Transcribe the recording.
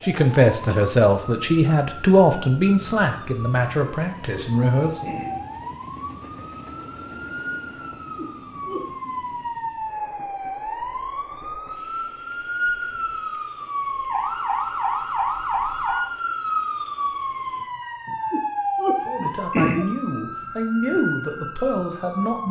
She confessed to herself that she had too often been slack in the matter of practice and rehearsal. I knew that the pearls had not